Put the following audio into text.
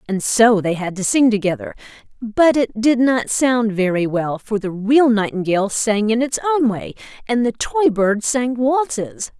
and so they had to sing together. But it did not sound very well, for the real nightingale sang in its own way, and the toy bird sang waltzes.